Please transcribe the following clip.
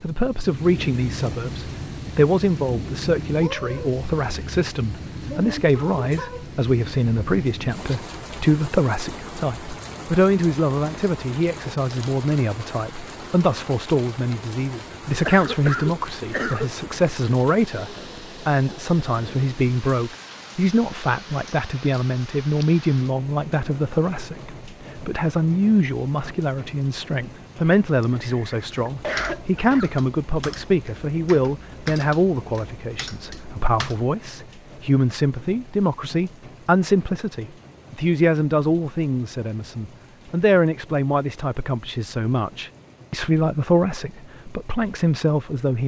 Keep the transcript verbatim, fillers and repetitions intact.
For the purpose of reaching these suburbs, there was involved the circulatory or thoracic system, and this gave rise, as we have seen in the previous chapter, to the thoracic type. But owing to his love of activity, he exercises more than any other type, and thus forestalls many diseases. This accounts for his democracy, for his success as an orator, and sometimes for his being broke. He is not fat like that of the alimentive, nor medium long like that of the thoracic, but has unusual muscularity and strength. The mental element is also strong. He can become a good public speaker, for he will then have all the qualifications: a powerful voice, human sympathy, democracy, and simplicity. Enthusiasm does all things, said Emerson, and therein explain why this type accomplishes so much. He's free like the thoracic, but planks himself as though he